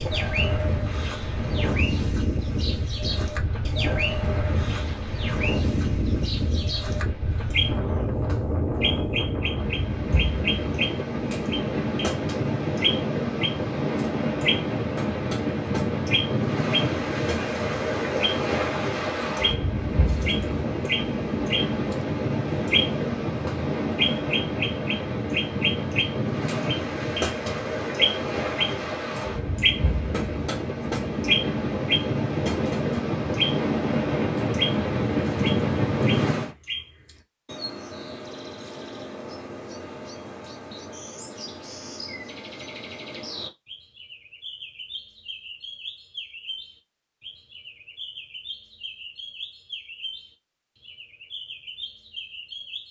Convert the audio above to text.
(no speech)